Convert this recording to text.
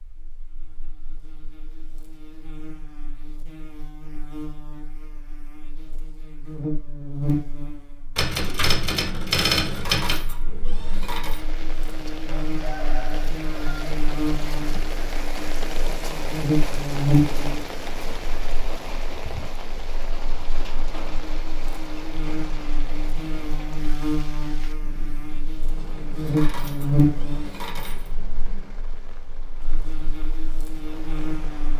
(no speech)